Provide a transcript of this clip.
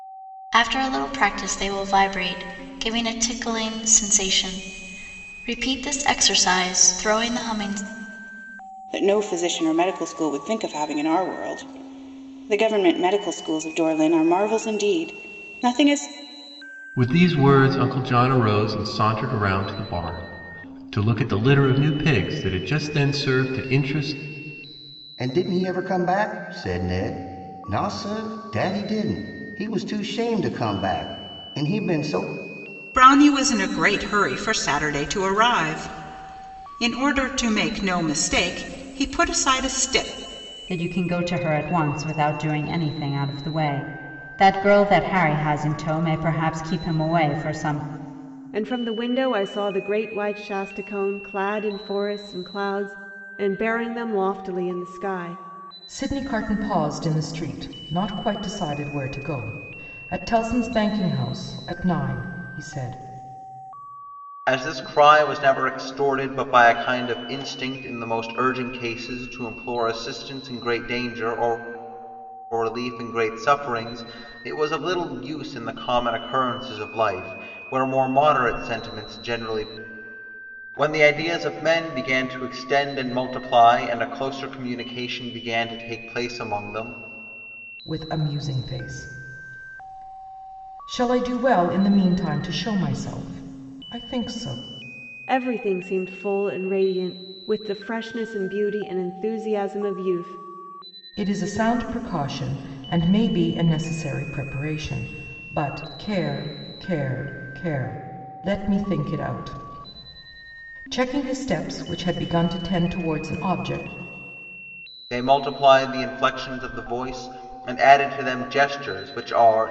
After a little practice they will vibrate, giving a tickling sensation. Repeat this exercise, throwing the humming that no physician or medical school would think of having in our world. The government medical schools of Dorlin are marvels indeed. Nothing is... With these words, Uncle John arose and sauntered around to the barn to look at the litter of new pigs that had just then served to interest. And didn't he ever come back? Said Ned. No, sir, Daddy didn't. He was too ashamed to come back, and he'd been so... Brownie was in a great hurry for Saturday to arrive. In order to make no mistake, he put aside a stick. That you can go to her at once without doing anything out of the way. That girl that Harry has in tow may perhaps keep him away for some... And from the window I saw the great white Shasta cone clad in forests and clouds and bearing them loftily in the sky. Sidney Carton paused in the street, not quite decided where to go. At Tellson's banking house, at 9, he said. As this cry was never extorted but by a kind of instinct in the most urgent cases to implore assistance in great danger or relief in great sufferings, it was of little use in the common occurrences of life, where more moderate sentiments generally... When the ideas of men began to extend and multiply, and a closer communication began to take place among them... With a musing face. Shall I do well in the meantime to show myself? I think so. Everything seemed full and radiant, with the freshness and beauty and enthusiasm of youth. It is a sound precaution, and may be a necessary preparation. But care, care, care. Let me think it out. Checking his steps, which had begun to tend towards an object. They multiplied the inflections of the voice, and added to them gestures, which are,